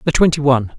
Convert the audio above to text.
The 21.